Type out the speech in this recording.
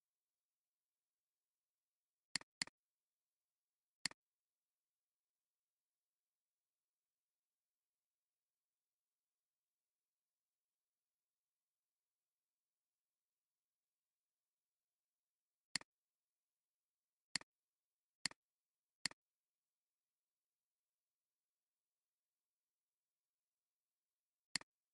(no speech)